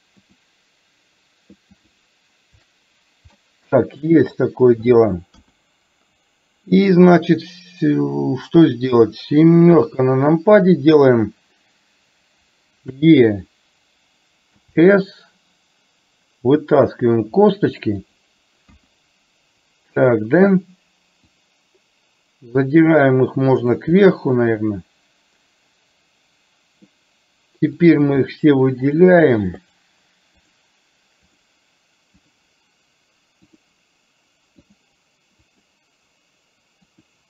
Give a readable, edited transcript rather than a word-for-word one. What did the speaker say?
Так, есть такое дело. И значит, что сделать? Семерка на нампаде. Делаем ES. Вытаскиваем косточки. Так, да. Задираем их можно кверху, наверное. Теперь мы их все выделяем.